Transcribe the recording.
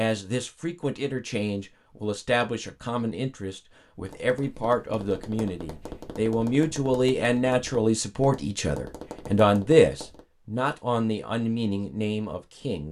as this frequent interchange will establish a common interest with every part of the community. They will mutually and naturally support each other, and on this, not on the unmeaning name of king,